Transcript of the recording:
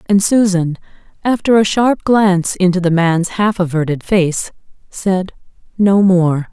And Susan, after a sharp glance into the man's half-averted face, said no more.